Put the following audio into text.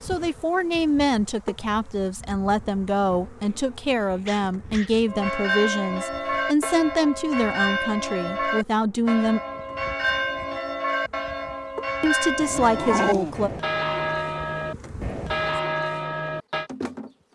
So the 4 named men took the captives and let them go, and took care of them, and gave them provisions, and sent them to their own country, without doing them to dislike his old clothes.